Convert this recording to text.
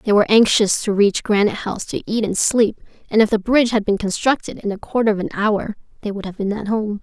They were anxious to reach Granite House to eat and sleep, and if the bridge had been constructed in a quarter of an hour, they would have been at home.